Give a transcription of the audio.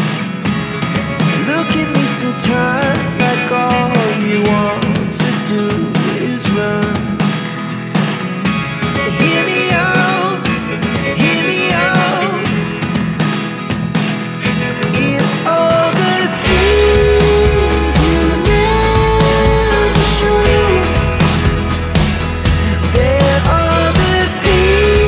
Look at me sometimes like all you want to do is run. Hear me out, hear me out. It's all the things you never show. There are the things